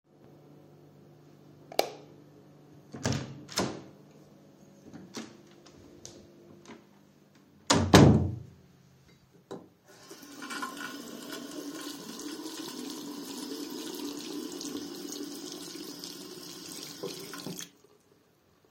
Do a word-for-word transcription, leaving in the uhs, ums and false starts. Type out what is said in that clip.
(no speech)